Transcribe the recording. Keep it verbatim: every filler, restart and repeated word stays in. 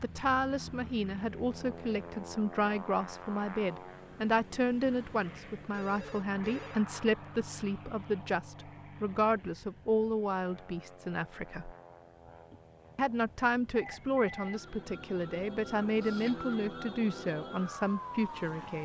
The tireless Mahina had also collected some dry grass for my bed, and I turned in at once with my rifle handy, and slept the sleep of the just, regardless of all the wild beasts in Africa. I had not time to explore it on this particular day, but I made a mental note to do so on some future occasion.